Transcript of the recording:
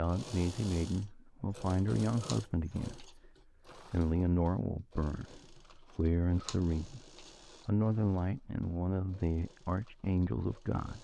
Maisie Maiden will find her young husband again, and Leonora will burn, clear and serene, a northern light and one of the archangels of God.